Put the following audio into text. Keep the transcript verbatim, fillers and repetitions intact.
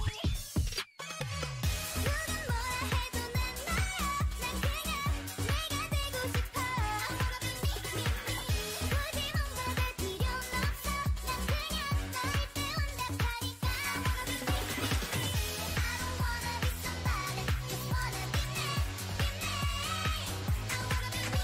(no speech)